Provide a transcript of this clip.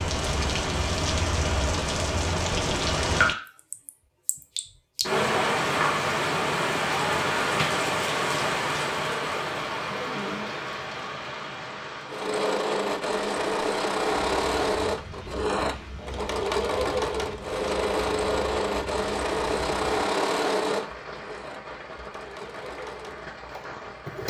(no speech)